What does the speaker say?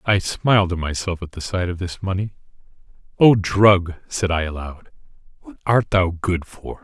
I smiled to myself at the sight of this money. "O drug," said I aloud, "what art thou good for?"